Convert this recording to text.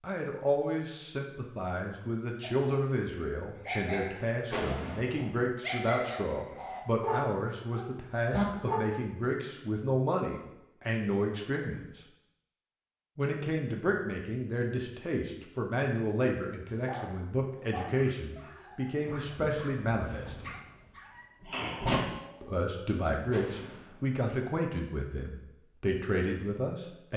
I had always sympathized with the children of Israel in their task of making bricks without straw, but ours was the task of making bricks with no money and no experience. When it came to brick making, their distaste for manual labor in connection with book education became especially manifest. Us to buy bricks, we got acquainted with them. They traded with us